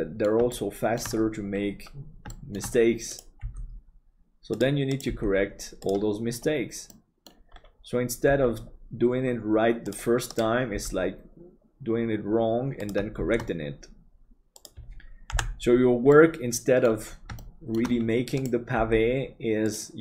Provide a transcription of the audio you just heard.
they're also faster to make mistakes. So then you need to correct all those mistakes. So instead of doing it right the first time, it's like doing it wrong and then correcting it. So your work, instead of really making the pavé, is